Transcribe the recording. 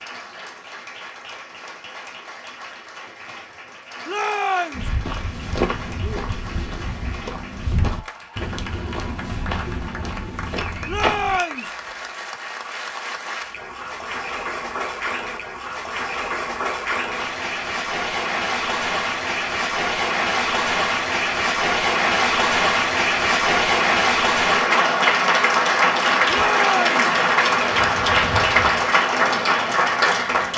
Land! Land!